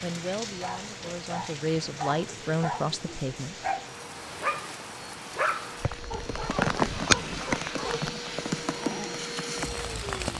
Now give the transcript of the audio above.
when well beyond the horizontal rays of light thrown across the pavement.